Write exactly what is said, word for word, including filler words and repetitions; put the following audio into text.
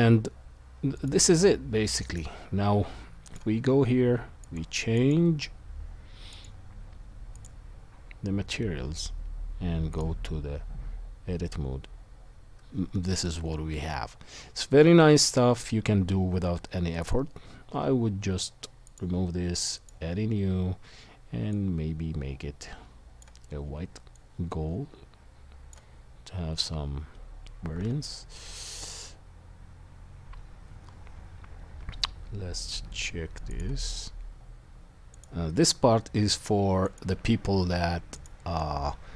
And th this is it basically. Now we go here, we change the materials and go to the edit mode. This is what we have. It's very nice stuff you can do without any effort. I would just remove this, add a new, and maybe make it a white gold to have some variance. Let's check this. Uh, this part is for the people that uh,